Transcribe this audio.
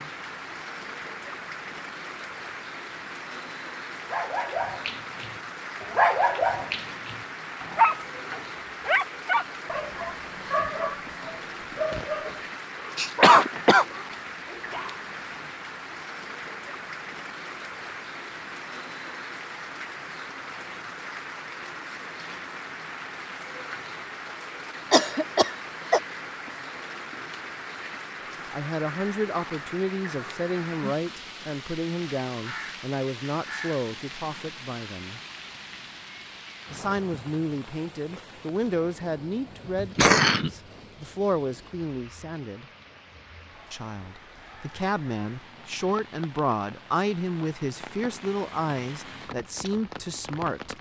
I had 100 opportunities of setting him right and putting him down, and I was not slow to profit by them. The sign was newly painted, the windows had neat red curtains, the floor was cleanly sanded. Child. The cabman, short and broad, eyed him with his fierce little eyes that seemed to smart